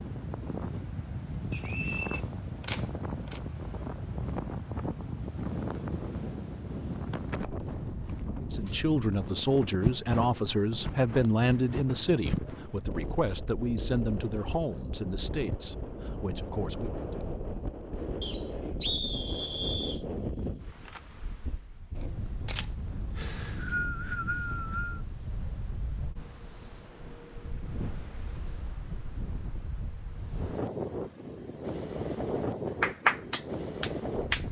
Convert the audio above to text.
Wives and children of the soldiers and officers have been landed in the city with the request that we send them to their homes in the States, which of course we will do.